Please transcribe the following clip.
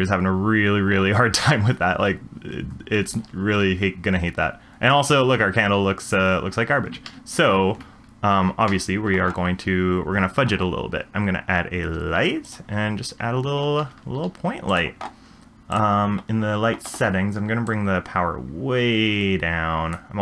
having a really hard time with that. Like, it's really gonna hate that. And also, look, our candle looks like garbage. So obviously we're gonna fudge it a little bit. I'm gonna add a light and just add a little point light. In the light settings, I'm gonna bring the power way down.